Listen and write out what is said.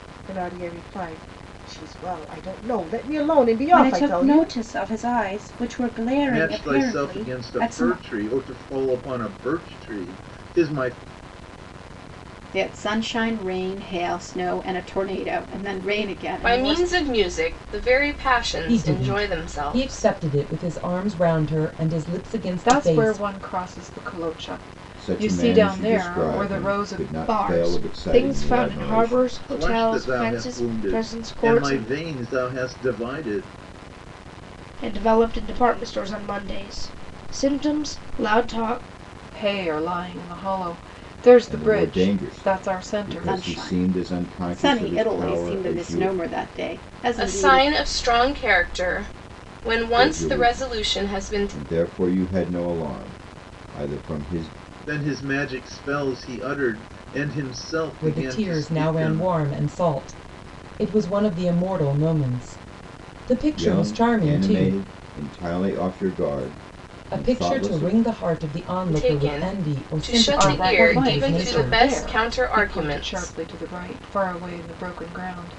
Thénardier replied, "She's well, I don't know. Let me alone and be off, I tell you." When I took notice of his eyes, which were glaring apparently... Match thyself against a fir tree, or to fall upon a birch tree, is my... They had sunshine, rain, hail, snow, and a tornado, and then rain again. By means of music, the very passions enjoy themselves. He accepted it with his arms round her and his lips against the face. That's where one crosses the Kolocha. You see down there where the rows of bars, things found in harbors, hotels, princes, presents, courts, and my veins thou hast divided, and developed in department stores on Mondays. Symptoms, loud talk, hay or lying in the hollow. There's the bridge. That's our center. Sunny Italy seemed a misnomer that day. A sign of strong character, when once the resolution has been... And therefore you had no alarm, either from his... Then his magic spells he uttered, and himself began to speak them. The tears now ran warm and salt. It was one of the immortal moments. The picture was charming, too. Entirely off your guard. A picture to wring the heart of the onlooker with envy or sympathy. To shut the ear, even to the best counter-arguments. Sharply to the right, far away in the broken ground.